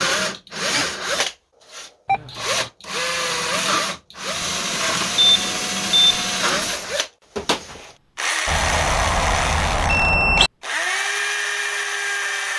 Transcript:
(no speech)